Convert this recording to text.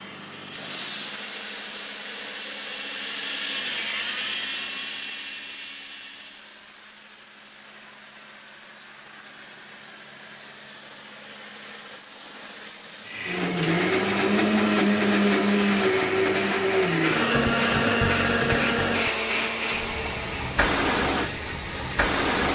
(no speech)